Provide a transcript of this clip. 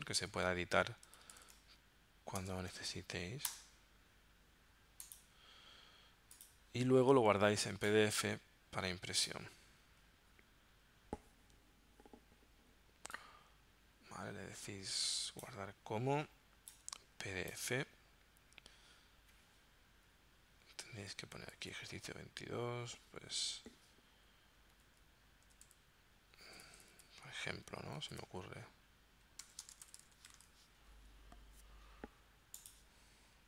que se pueda editar cuando necesitéis. Y luego lo guardáis en PDF para impresión. Vale, le decís guardar como PDF. Tenéis que poner aquí ejercicio 22, pues por ejemplo, ¿no? Se me ocurre.